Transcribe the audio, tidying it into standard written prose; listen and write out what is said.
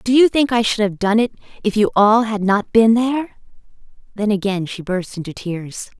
Do you think I should have done it if you all had not been there?" Then again she burst into tears.